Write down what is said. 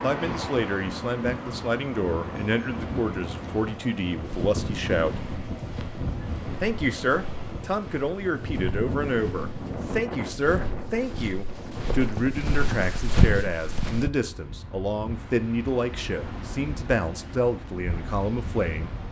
5 minutes later, he slammed back the sliding door and entered the quarters of 42D with a lusty shout. "Thank you, sir." Tom could only repeat it over and over. "Thank you, sir. Thank you." Stood rooted in their tracks and stared as, in the distance, a long, thin, needle-like ship seemed to bounce delicately in a column of flame.